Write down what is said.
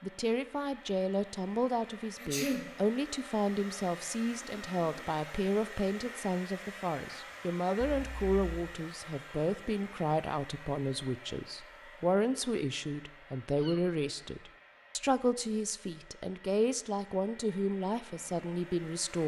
The terrified jailer tumbled out of his bed, only to find himself seized and held by a pair of painted sons of the forest. Your mother and Cora Waters have both been cried out upon as witches. Warrants were issued, and they were arrested. He struggled to his feet and gazed like one to whom life has suddenly been restored.